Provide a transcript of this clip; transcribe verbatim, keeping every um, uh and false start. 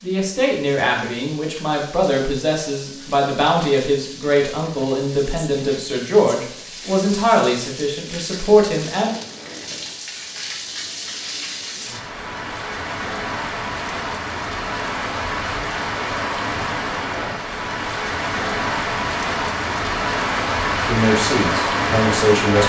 The estate near Aberdeen, which my brother possesses by the bounty of his great uncle independent of Sir George, was entirely sufficient to support him and... In their seats, conversation must